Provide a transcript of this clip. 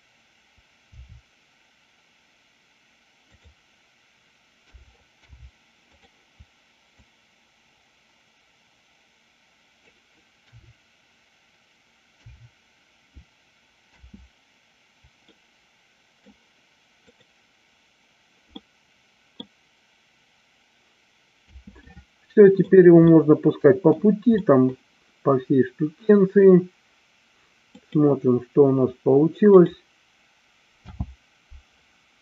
Все, теперь его можно пускать по пути, там по всей штукенции. Смотрим, что у нас получилось.